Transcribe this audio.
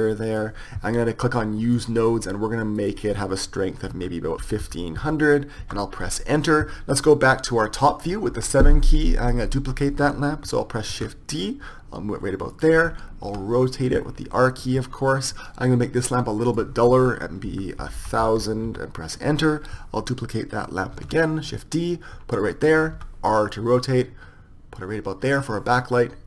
there. I'm going to click on use nodes, and we're going to make it have a strength of maybe about 1500, and I'll press enter. Let's go back to our top view with the 7 key. I'm going to duplicate that lamp, so I'll press Shift D. I'll move it right about there. I'll rotate it with the R key, of course. I'm going to make this lamp a little bit duller and be 1000 and press enter. I'll duplicate that lamp again, Shift D, put it right there, R to rotate, put it right about there for a backlight,